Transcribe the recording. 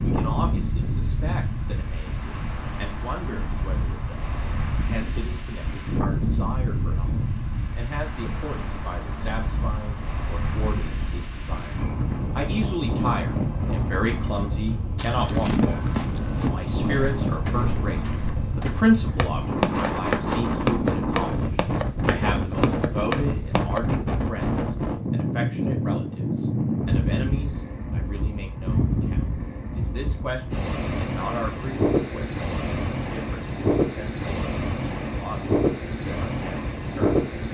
we can obviously suspect that it may exist and wonder whether it does. Hence, it is connected with our desire for knowledge and has the importance of either satisfying or thwarting this desire. I'm easily tired, am very clumsy, cannot walk far. My spirits are first-rate, but the principal object of my life seems to have been accomplished. I have the most devoted and ardent of friends, and affectionate relatives, and of enemies I really make no account. It is this question, and not our previous question, the difference between sensing and pleasing logic, that must now concern us.